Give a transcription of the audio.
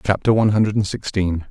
Chapter 116.